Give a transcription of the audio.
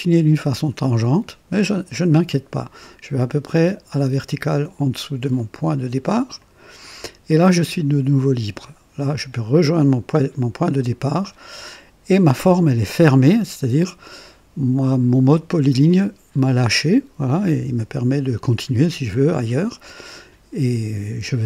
incliné d'une façon tangente, mais je ne m'inquiète pas. Je vais à peu près à la verticale en dessous de mon point de départ. Et là, je suis de nouveau libre. Là, je peux rejoindre mon point de départ. Et ma forme, elle est fermée, c'est-à-dire mon mode polyligne m'a lâché. Voilà, et il me permet de continuer, si je veux, ailleurs. Et je vais